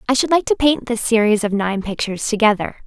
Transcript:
I should like to paint this series of 9 pictures together.